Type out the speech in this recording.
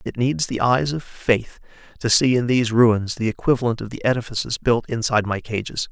It needs the eyes of faith to see in these ruins the equivalent of the edifices built inside my cages.